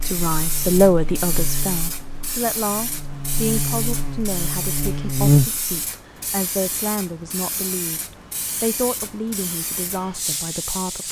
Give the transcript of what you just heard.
to rise, the lower the others fell, till at last, being puzzled to know how to take him off his seat, as their slander was not believed, they thought of leading him to disaster by the path of